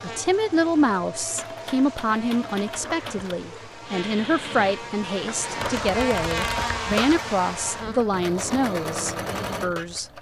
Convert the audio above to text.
A timid little mouse came upon him unexpectedly, and in her fright and haste to get away, ran across the lion's nose.